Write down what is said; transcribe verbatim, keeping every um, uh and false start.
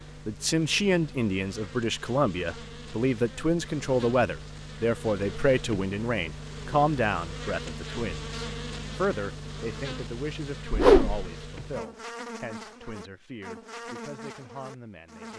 The Tsimshian Indians of British Columbia believe that twins control the weather, therefore they pray to wind and rain, calm down, breath of the twins. Further, they think that the wishes of twins are always fulfilled, hence twins are feared because they can harm the men they hate.